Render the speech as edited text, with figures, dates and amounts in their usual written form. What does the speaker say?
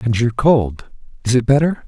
And you're cold. Is it better?